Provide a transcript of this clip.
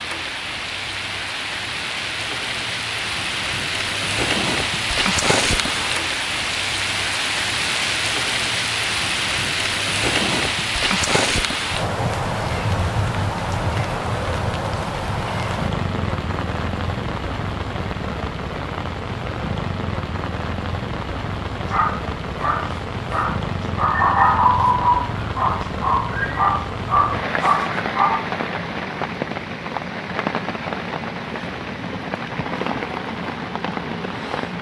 (no speech)